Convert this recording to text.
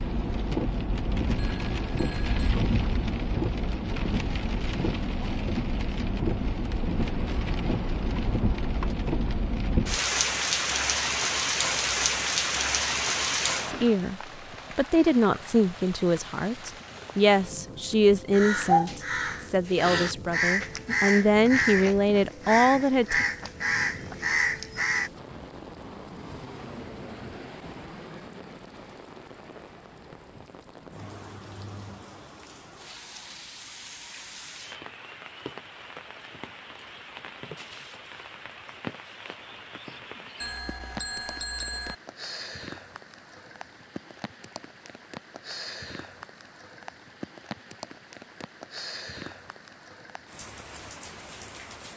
Ear. But they did not sink into his heart. "Yes, she is innocent," said the eldest brother, and then he related all that had